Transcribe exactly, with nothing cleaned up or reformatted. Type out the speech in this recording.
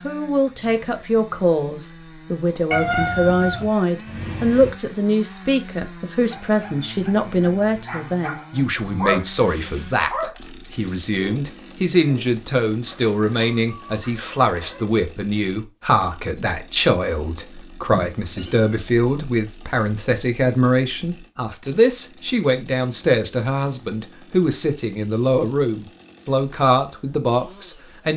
Who will take up your cause? The widow opened her eyes wide and looked at the new speaker, of whose presence she had not been aware till then. You shall be made sorry for that, he resumed, his injured tone still remaining as he flourished the whip anew. Hark at that child, cried Missus Durbeyfield with parenthetic admiration. After this, she went downstairs to her husband, who was sitting in the lower room, slow cart with the box,